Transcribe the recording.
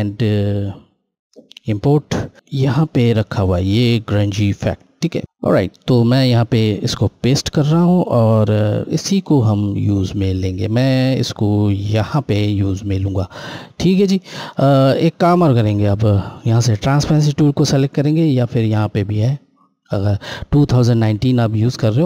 And import यहाँ पे रखा हुआ है ये ग्रंजी फैक्ट, ठीक है। ऑलराइट, तो मैं यहाँ पे इसको पेस्ट कर रहा हूँ और इसी को हम यूज़ में लेंगे। मैं इसको यहाँ पे यूज़ में लूँगा, ठीक है जी। एक काम और करेंगे, अब यहाँ से ट्रांसपेरेंसी टूल को सेलेक्ट करेंगे या फिर यहाँ पे भी है, अगर 2019 आप यूज़ कर रहे हो